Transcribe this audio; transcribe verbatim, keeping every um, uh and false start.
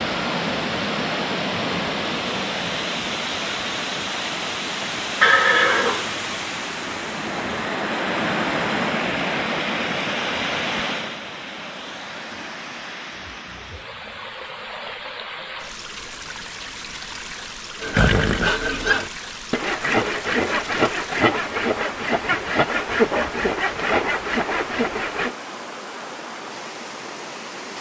(no speech)